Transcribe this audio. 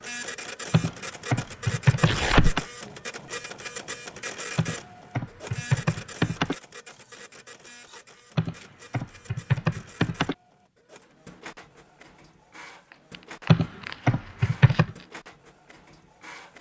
(no speech)